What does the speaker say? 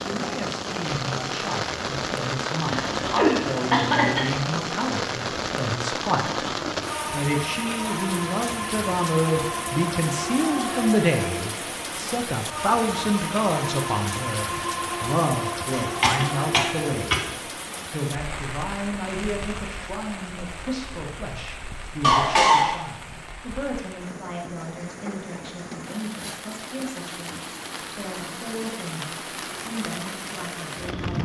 And if she who loves of honor be concealed from the day, set 1,000 guards upon her, love will find out the way. Till that divine idea take a shrine of crystal flesh through which she shine. The birds will fly at yonder in the direction of the angels, plus pierces them. They are the whole thing, and then, like a